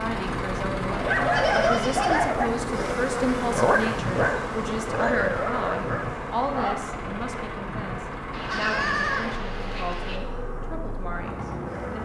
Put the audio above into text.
resistance opposed to the first impulse of nature, which is to utter a cry. All this, it must be confessed, now that his attention had been called to it, troubled Marius.